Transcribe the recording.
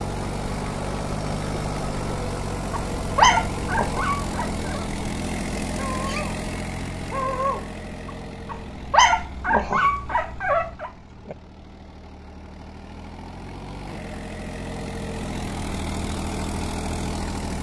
(no speech)